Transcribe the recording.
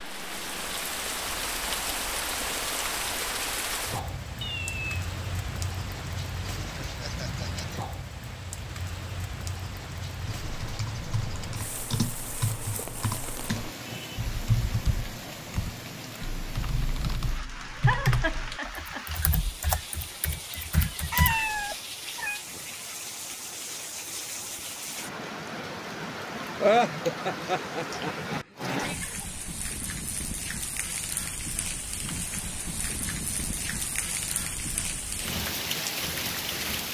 (no speech)